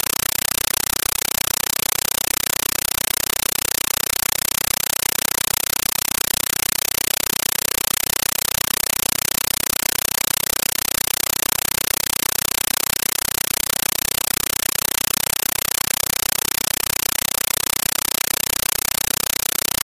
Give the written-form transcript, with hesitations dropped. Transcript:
(no speech)